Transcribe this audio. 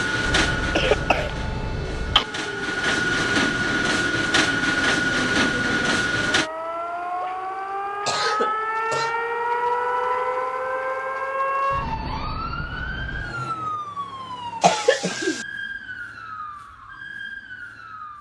(no speech)